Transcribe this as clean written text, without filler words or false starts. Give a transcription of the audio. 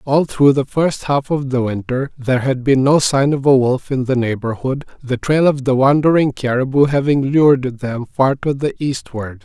All through the first half of the winter, there had been no sign of a wolf in the neighborhood, the trail of the wandering caribou having lured them far to the eastward.